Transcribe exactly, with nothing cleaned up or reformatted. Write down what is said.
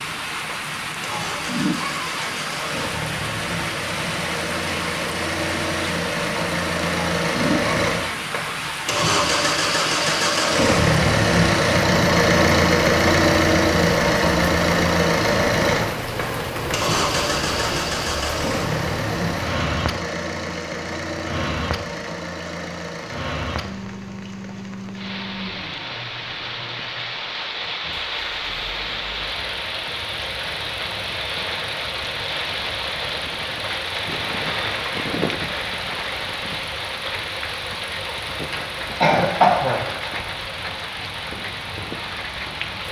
(no speech)